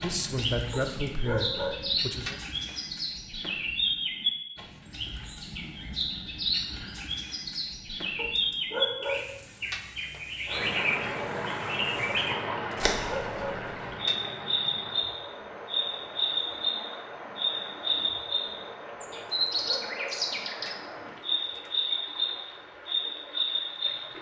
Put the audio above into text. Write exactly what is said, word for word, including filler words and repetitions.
This was that dreadful period, which was